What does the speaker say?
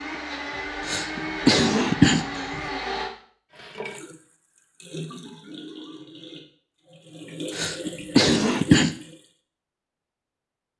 (no speech)